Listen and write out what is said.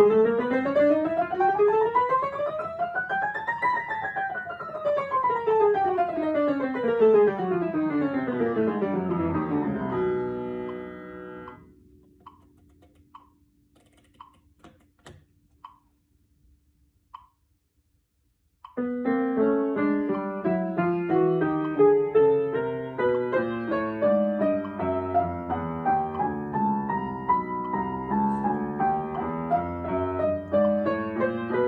(no speech)